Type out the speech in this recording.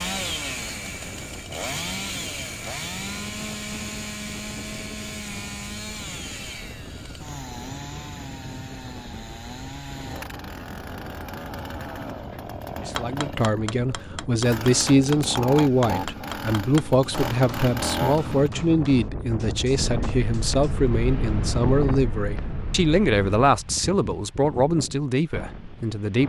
Like the ptarmigan was at this season snowy white, and Blue Fox would have had small fortune indeed in the chase had he himself remained in summer livery. She lingered over the last syllables brought Robin still deeper into the deep